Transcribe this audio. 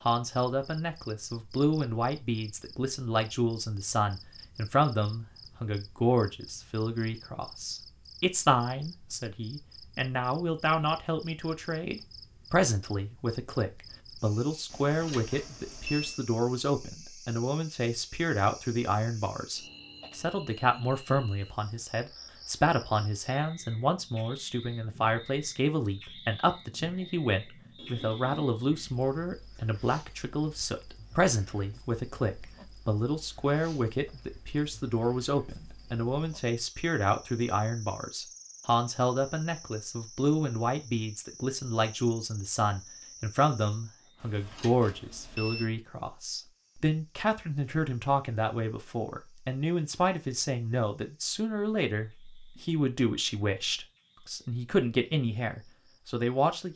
Hans held up a necklace of blue and white beads that glistened like jewels in the sun. In front of them hung a gorgeous filigree cross. "It's thine," said he, "and now wilt thou not help me to a trade?" Presently, with a click, the little square wicket that pierced the door was opened, and a woman's face peered out through the iron bars, settled the cap more firmly upon his head, spat upon his hands, and once more, stooping in the fireplace, gave a leap, and up the chimney he went, with a rattle of loose mortar and a black trickle of soot. Presently, with a click, the little square wicket that pierced the door was opened, and a woman's face peered out through the iron bars. Hans held up a necklace of blue and white beads that glistened like jewels in the sun. In front of them hung a gorgeous filigree cross. Then Catherine had heard him talk in that way before, and knew in spite of his saying no that sooner or later he would do what she wished. And he couldn't get any hair, so they watched the